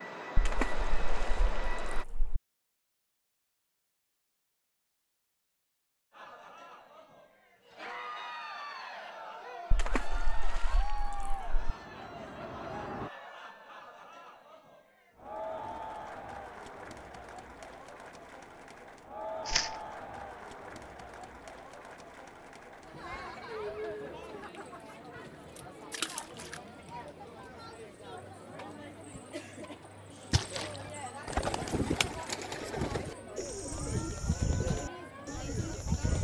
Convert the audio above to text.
(no speech)